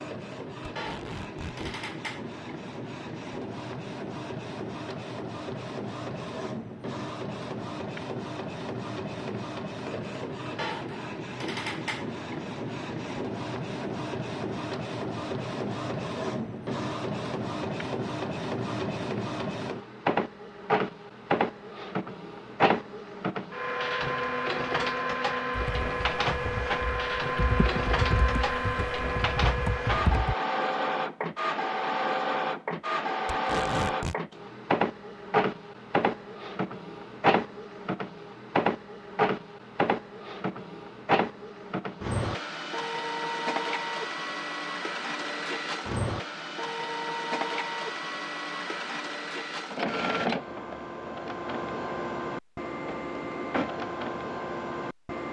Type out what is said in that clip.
(no speech)